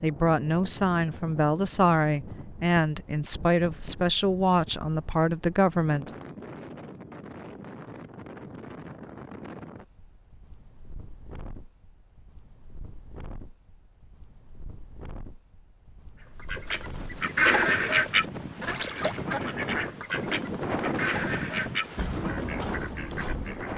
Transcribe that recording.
They brought no sign from Baldassarre, and, in spite of special watch on the part of the government,